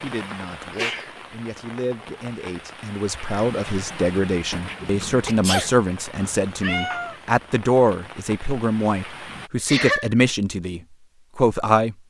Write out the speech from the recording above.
He did not work, and yet he lived and ate, and was proud of his degradation. A certain of my servants, and said to me, At the door is a pilgrim wight, who seeketh admission to thee. Quoth I,